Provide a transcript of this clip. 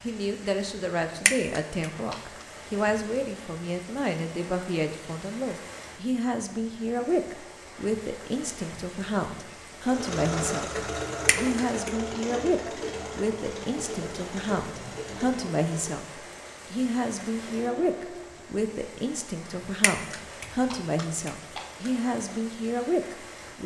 He knew that I should arrive today at 10 o'clock. He was waiting for me at 9 at the Barrière de Fontainebleau. He has been here a week, with the instinct of a hound, hunting by himself. He has been here a week, with the instinct of a hound, hunting by himself. He has been here a week, with the instinct of a hound, hunting by himself. He has been here a week,